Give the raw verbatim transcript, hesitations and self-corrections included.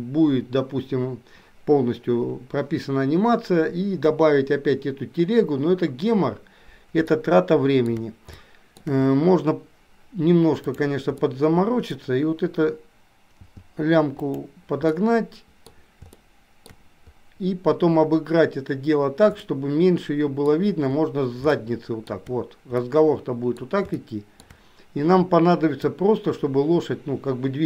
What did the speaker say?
будет, допустим, полностью прописана анимация, и добавить опять эту телегу, но это гемор, это трата времени. Можно немножко, конечно, подзаморочиться и вот эту лямку подогнать и потом обыграть это дело так, чтобы меньше ее было видно. Можно с задницы вот так вот, разговор-то будет вот так идти, и нам понадобится просто, чтобы лошадь, ну, как бы двигалась.